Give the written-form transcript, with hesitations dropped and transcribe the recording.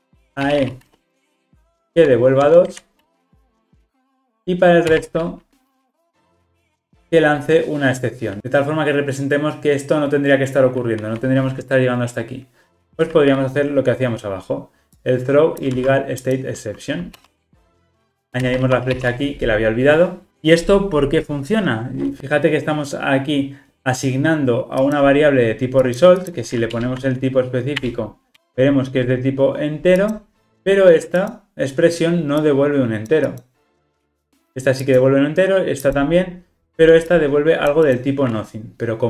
a E que devuelva 2 y para el resto que lance una excepción. De tal forma que representemos que esto no tendría que estar ocurriendo, no tendríamos que estar llegando hasta aquí. Pues podríamos hacer lo que hacíamos abajo, el throw illegal state exception. Añadimos la flecha aquí que la había olvidado. ¿Y esto por qué funciona? Fíjate que estamos aquí asignando a una variable de tipo result, que si le ponemos el tipo específico veremos que es de tipo entero, pero esta expresión no devuelve un entero. Esta sí que devuelve un entero, esta también, pero esta devuelve algo del tipo nothing. Pero